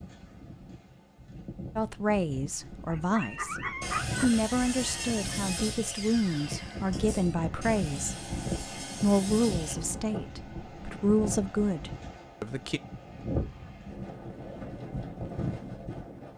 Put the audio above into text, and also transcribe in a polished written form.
Doth raise or vice, who never understood how deepest wounds are given by praise, nor rules of state, but rules of good. Of the king.